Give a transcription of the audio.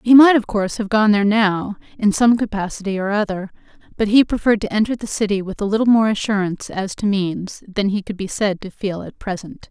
He might, of course, have gone there now, in some capacity or other, but he preferred to enter the city with a little more assurance as to means than he could be said to feel at present.